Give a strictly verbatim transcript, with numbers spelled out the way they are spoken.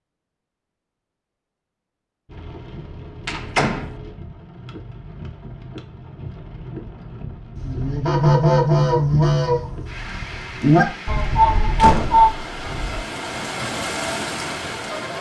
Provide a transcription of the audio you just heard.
(no speech)